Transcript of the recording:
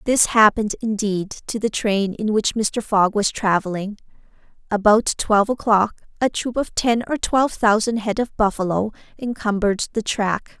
This happened indeed to the train in which Mr. Fogg was traveling. About 12 o'clock, a troop of 10 or 12,000 head of buffalo encumbered the track.